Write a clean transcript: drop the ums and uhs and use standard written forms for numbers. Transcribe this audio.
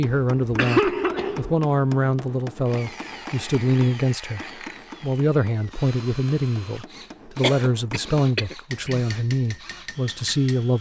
her under the lamp, with one arm round the little fellow who stood leaning against her, while the other hand pointed with a knitting needle to the letters of the spelling book which lay on her knee, was to see a lovely